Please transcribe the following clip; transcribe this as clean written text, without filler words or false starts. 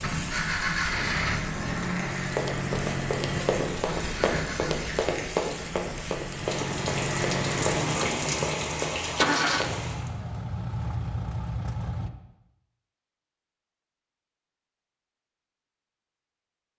(no speech)